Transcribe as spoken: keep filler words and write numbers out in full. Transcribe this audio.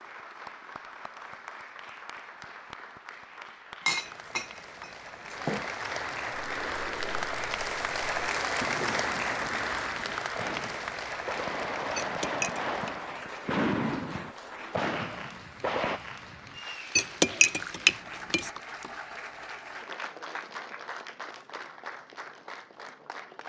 (no speech)